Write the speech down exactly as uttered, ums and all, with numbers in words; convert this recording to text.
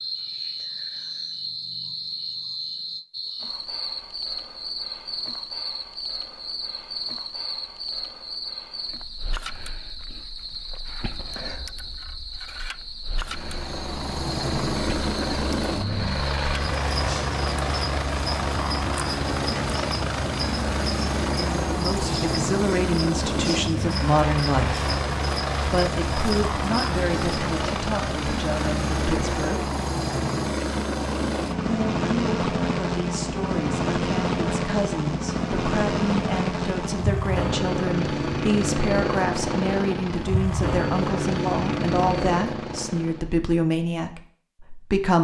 Exhilarating institutions of modern life, but it proved not very difficult to talk with the gentleman from Pittsburgh. Of these stories of Catherine's cousins, the crackling anecdotes of their grandchildren, these paragraphs narrating the doings of their uncles-in-law, and all that, sneered the bibliomaniac. Become